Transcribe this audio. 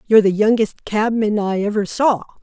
You're the youngest cabman I ever saw.